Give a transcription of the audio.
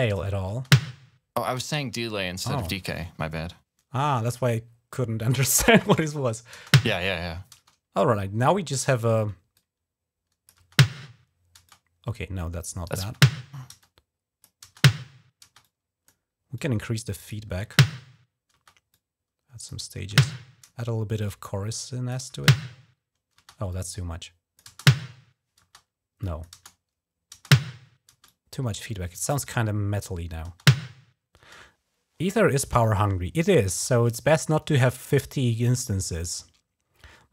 fail at all. Oh, I was saying delay instead of decay. My bad. Ah, that's why I couldn't understand what it was. Yeah. All right, now we just have a... Okay, no, that's not that. We can increase the feedback. Add some stages. Add a little bit of chorus-ness to it. Oh, that's too much. No. Too much feedback. It sounds kind of metal-y now. Aether is power hungry. It is, so it's best not to have 50 instances.